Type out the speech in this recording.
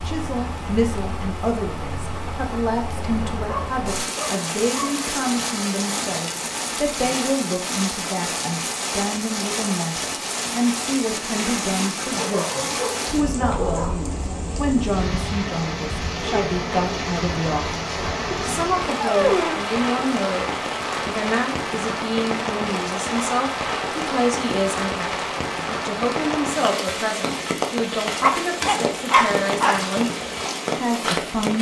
chisel, missile, and otherwise, have lapsed into a habit of vaguely promising themselves that they will look into that outstanding little mess and see what can be done for this, who is not well used, when Jarvis and Jarvis shall be got out of the office. Some of the players even well know that Mac is a being who amuses himself because he is an actor. If Jehovah himself were present, he would go hopping up the steps to terrorize anyone. Have a fun